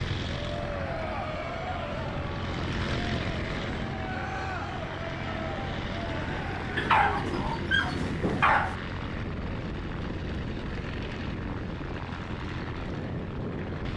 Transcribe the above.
(no speech)